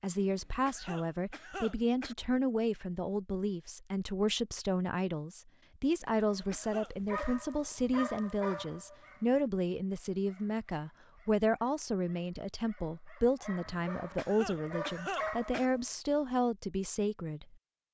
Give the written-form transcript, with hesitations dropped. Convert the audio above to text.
As the years passed, however, they began to turn away from the old beliefs and to worship stone idols. These idols were set up in their principal cities and villages, notably in the city of Mecca, where there also remained a temple built in the time of the older religion that the Arabs still held to be sacred.